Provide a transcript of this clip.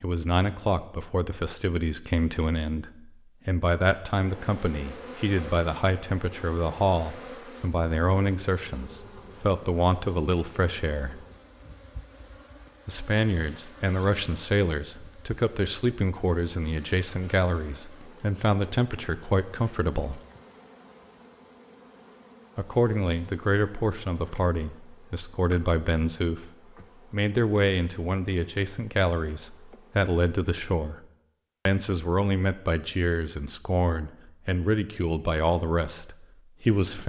It was 9 o'clock before the festivities came to an end, and by that time the company, heated by the high temperature of the hall and by their own exertions, felt the want of a little fresh air. The Spaniards and the Russian sailors took up their sleeping quarters in the adjacent galleries and found the temperature quite comfortable. Accordingly, the greater portion of the party, escorted by Ben Zoof, made their way into one of the adjacent galleries that led to the shore. Advances were only met by jeers and scorn and ridiculed by all the rest. He was